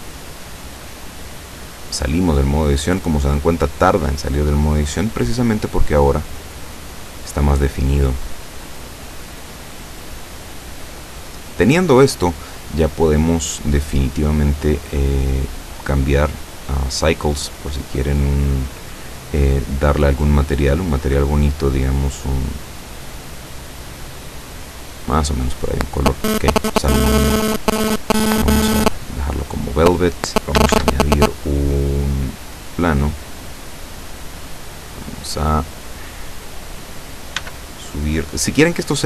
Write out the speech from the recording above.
salimos del modo edición. Como se dan cuenta, tarda en salir del modo edición precisamente porque ahora está más definido. Teniendo esto, ya podemos definitivamente cambiar a Cycles por si quieren darle algún material, un material bonito, digamos, más o menos por ahí un color. Ok, vamos a dejarlo como velvet. Vamos a añadir un plano. Vamos a subir. Si quieren que esto sea